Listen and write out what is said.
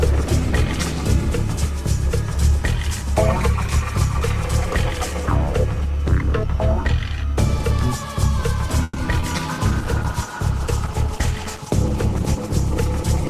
(no speech)